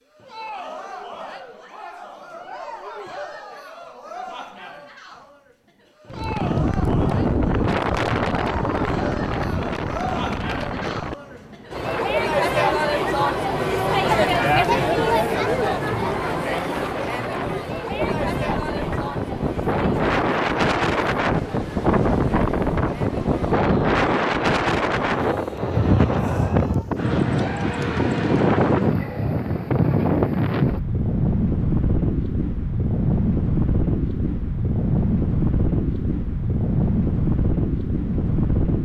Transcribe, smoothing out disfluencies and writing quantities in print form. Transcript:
(no speech)